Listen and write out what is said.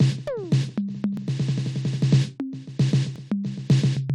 (no speech)